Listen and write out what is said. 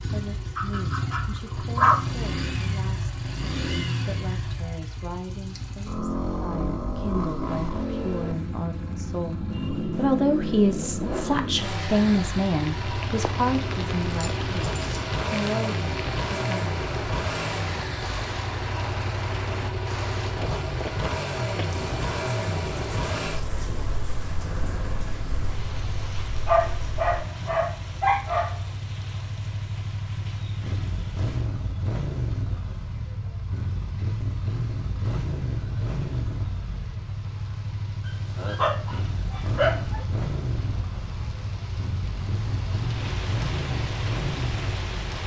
And it's me. And she pulls forth the last flame that left her as rising flames of fire kindled by her pure and ardent soul. But although he is such a famous man, his heart is in the right place. Moreover,